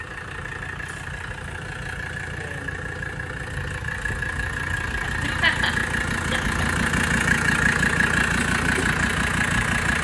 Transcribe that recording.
(no speech)